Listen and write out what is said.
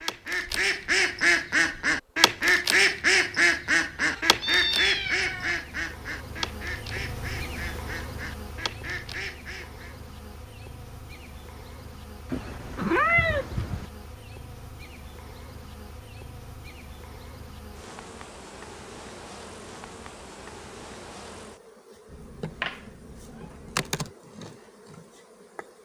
(no speech)